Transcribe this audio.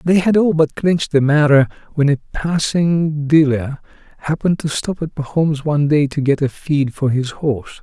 They had all but clinched the matter when a passing dealer happened to stop at Pahom's one day to get a feed for his horse.